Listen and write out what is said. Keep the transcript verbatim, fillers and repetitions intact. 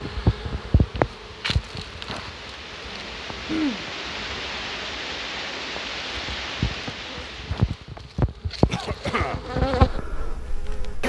(no speech)